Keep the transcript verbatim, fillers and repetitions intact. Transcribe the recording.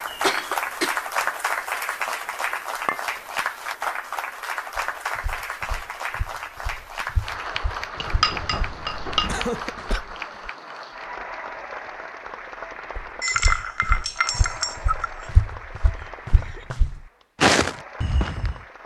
(no speech)